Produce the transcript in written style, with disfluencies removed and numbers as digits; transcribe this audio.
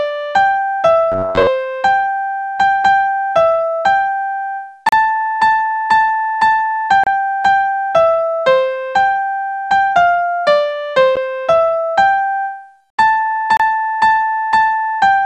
(no speech)